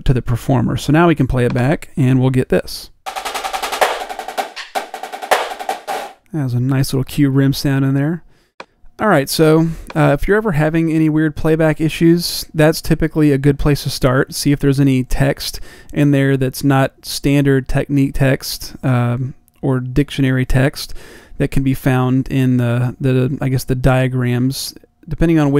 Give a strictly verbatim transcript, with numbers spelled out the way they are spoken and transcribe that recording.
to the performer. So now we can play it back and we'll get this. Has a nice little cue rim sound in there. Alright, so uh, if you're ever having any weird playback issues, that's typically a good place to start. See if there's any text in there that's not standard Technique text um, or dictionary text that can be found in the, the, I guess, the diagrams, depending on which